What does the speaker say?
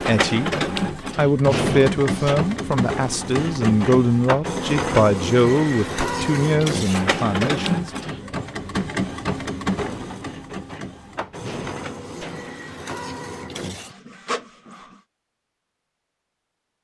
Etty, I would not fear to affirm, from the asters and goldenrod, jigged by Joel with petunias and carnations.